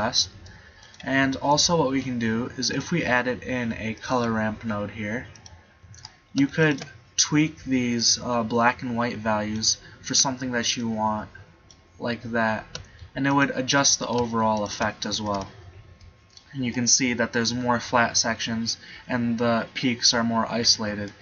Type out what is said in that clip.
And also what we can do is if we add it in a color ramp node here, you could tweak these black and white values for something that you want, like that, and it would adjust the overall effect as well. And you can see that there's more flat sections and the peaks are more isolated.